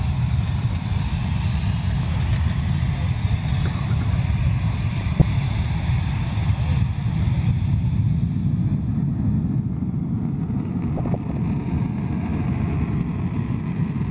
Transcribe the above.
(no speech)